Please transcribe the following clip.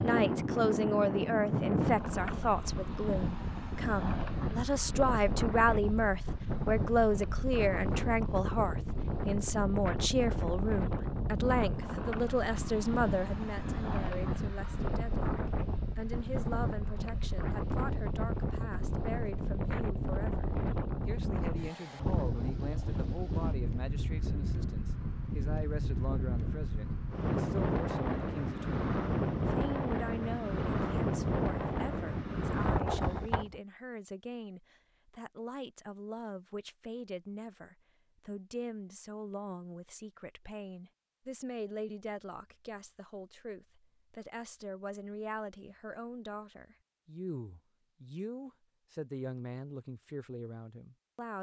Night, closing o'er the earth, infects our thoughts with gloom. Come, let us strive to rally mirth, where glows a clear and tranquil hearth, in some more cheerful room. At length, the little Esther's mother had met and married Sir Leicester Dedlock, and in his love and protection had brought her dark past buried from view forever. Scarcely had he entered the hall when he glanced at the whole body of magistrates and assistants. His eye rested longer on the president, and still more so on the king's attorney. Fain would I know if henceforth ever his eye shall read in hers again that light of love which faded never, though dimmed so long with secret pain. This made Lady Dedlock guess the whole truth, that Esther was in reality her own daughter. You? said the young man, looking fearfully around him. Loud